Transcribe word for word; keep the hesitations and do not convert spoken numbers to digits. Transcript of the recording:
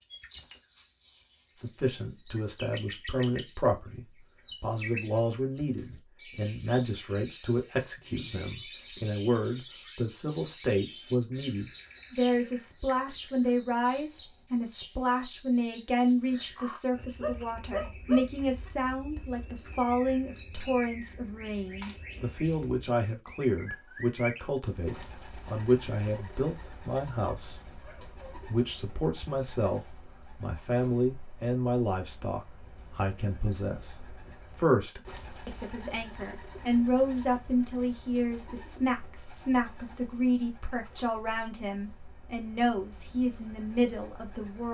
sufficient to establish permanent property, positive laws were needed, and magistrates to execute them. In a word, the civil state was needed. There is a splash when they rise, and a splash when they again reach the surface of the water, making a sound like the falling of torrents of rain. The field which I have cleared, which I cultivate, on which I have built my house, which supports myself, my family, and my livestock, I can possess. First, takes up his anchor, and rows up until he hears the smack, smack of the greedy perch all round him, and knows he is in the middle of the world.